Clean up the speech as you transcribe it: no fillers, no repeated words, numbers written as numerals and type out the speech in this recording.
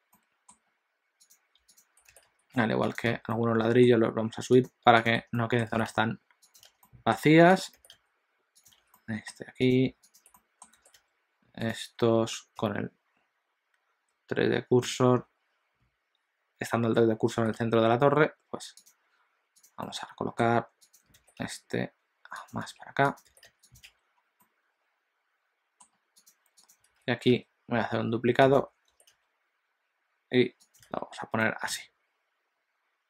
Al igual que algunos ladrillos los vamos a subir para que no queden zonas tan vacías. Este aquí. Estos con el 3D cursor. Estando el 3D cursor en el centro de la torre, pues vamos a colocar este más para acá. Y aquí voy a hacer un duplicado y lo vamos a poner así.